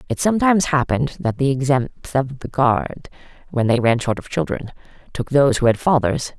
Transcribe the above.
It sometimes happened that the exempts of the guard, when they ran short of children, took those who had fathers